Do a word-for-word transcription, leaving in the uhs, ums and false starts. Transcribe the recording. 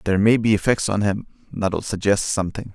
there may be effects on him that'll suggest something.